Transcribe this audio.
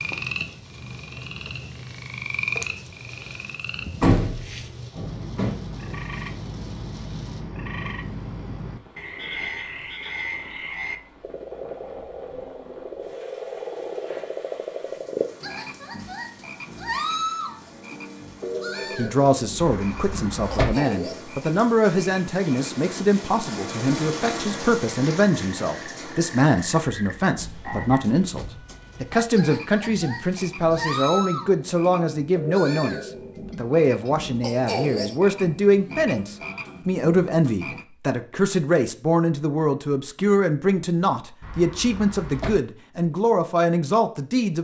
He draws his sword and quits himself like a man, but the number of his antagonists makes it impossible for him to effect his purpose and avenge himself. This man suffers an offense, but not an insult. The customs of countries and princes' palaces are only good so long as they give no annoyance. But the way of washing they have here is worse than doing penance. Me out of envy, that accursed race born into the world to obscure and bring to naught the achievements of the good, and glorify and exalt the deeds of